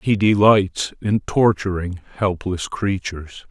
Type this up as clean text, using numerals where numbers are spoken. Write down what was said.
He delights in torturing helpless creatures.